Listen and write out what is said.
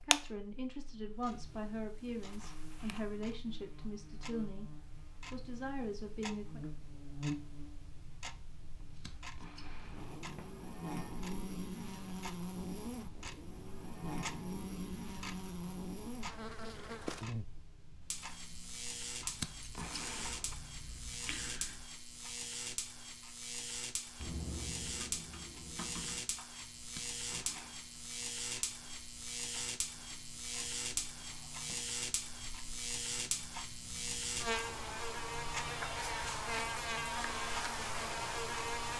Catherine, interested at once by her appearance and her relationship to Mr. Tilney, was desirous of being acquainted.